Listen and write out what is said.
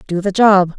do the job.